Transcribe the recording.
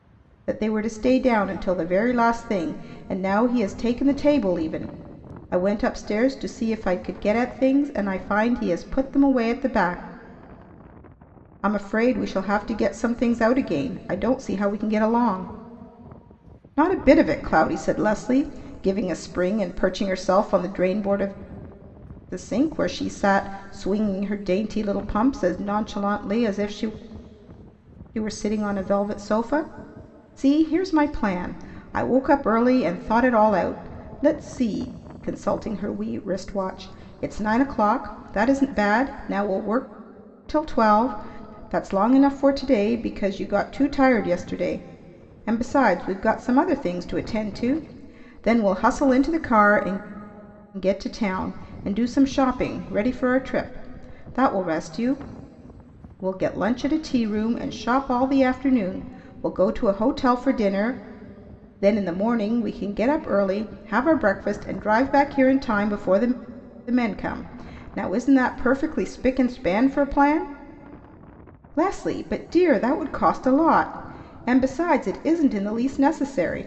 that they were to stay down until the very last thing, and now he has taken the table even! I went up stairs to see if I could get at things, and I find he has put them away at the back. I'm afraid we shall have to get some things out again. I don't see how we can get along." "Not a bit of it, Cloudy!" said Leslie, giving a spring and perching herself on the drain board of the sink, where she sat swinging her dainty little pumps as nonchalantly as if she were sitting on a velvet sofa. "See, here's my plan. I woke up early and thought it all out. Let's see," consulting her wee wrist watch. "It's 9 o'clock. That isn't bad. Now we'll work till 12. That's long enough for to-day, because you got too tired yesterday. And besides, we've got some other things to attend to. Then we'll hustle into the car and get to town, and do some shopping, ready for our trip. That will rest you. We'll get lunch at a tea room and shop all the afternoon. We'll go to a hotel for dinner. Then in the morning we can get up early, have our breakfast, and drive back here in time before the men come. Now isn't that perfectly spick and span for a plan?" "Leslie, but dear, that would cost a lot. And besides, it isn't in the least necessary.